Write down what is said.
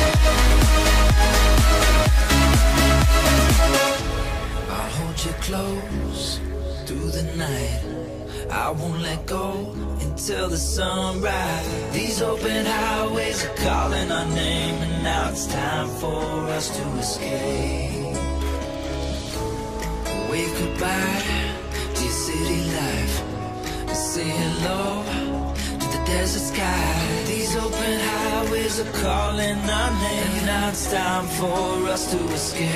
Close through the night, I won't let go until the sunrise. These open highways are calling our name, and now it's time for us to escape. Wave goodbye to your city life, and say hello to the desert sky. These open highways are calling our name, and now it's time for us to escape.